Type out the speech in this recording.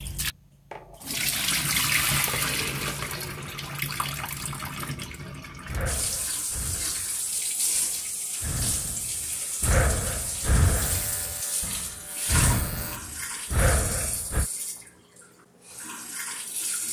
(no speech)